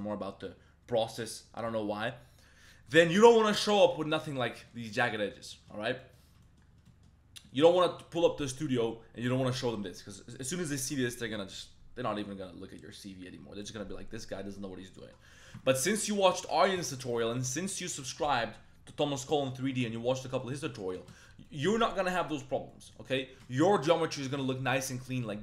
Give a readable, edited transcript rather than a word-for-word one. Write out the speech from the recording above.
more about the process. I don't know why. Then you don't want to show up with nothing like these jagged edges, all right? You don't want to pull up the studio and you don't want to show them this, because as soon as they see this, they're not even gonna look at your CV anymore. They're just gonna be like, this guy doesn't know what he's doing. But since you watched Aryan's tutorial and since you subscribed to Thomas Cullen 3D and you watched a couple of his tutorial, you're not gonna have those problems, okay? Your geometry is gonna look nice and clean like